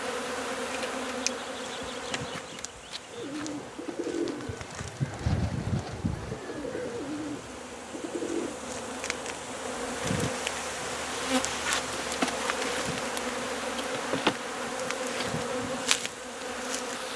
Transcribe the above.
(no speech)